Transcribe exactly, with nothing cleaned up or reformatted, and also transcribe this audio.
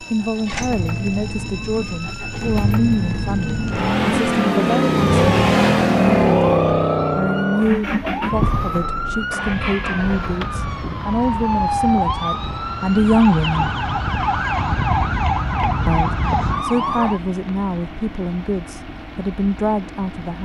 Involuntarily, he noticed a Georgian or Armenian family consisting of a very handsome man wearing a new, cloth-covered sheepskin coat and new boots, an old woman of similar type, and a young woman. So crowded was it now with people and goods that had been dragged out of the house.